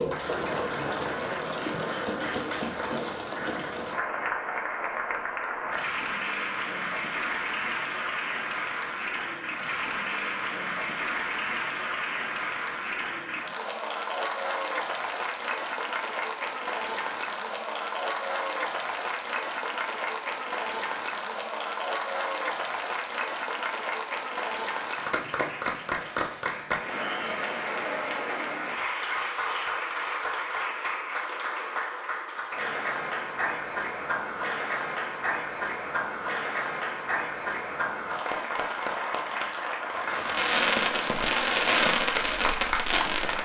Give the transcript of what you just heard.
(no speech)